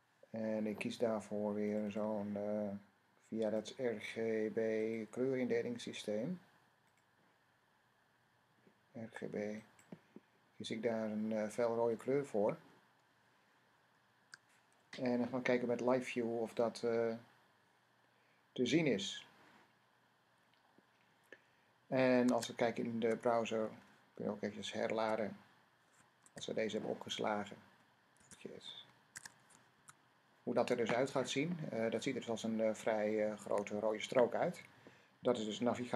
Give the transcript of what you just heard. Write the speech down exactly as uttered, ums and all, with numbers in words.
En ik kies daarvoor weer zo'n, uh, via dat R G B kleurindelingssysteem. R G B. Kies ik daar een uh, felrode kleur voor. En dan gaan we kijken met Live View of dat uh, te zien is. En als we kijken in de browser, kun je ook eventjes herladen. Als we deze hebben opgeslagen. Yes. Hoe dat er dus uit gaat zien. Uh, dat ziet er dus als een uh, vrij uh, grote rode strook uit. Dat is dus navigatie.